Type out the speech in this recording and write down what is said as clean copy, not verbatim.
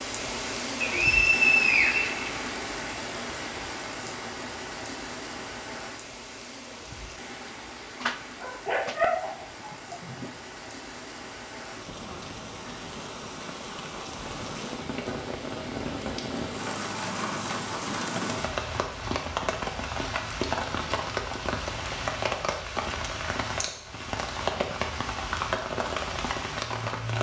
(no speech)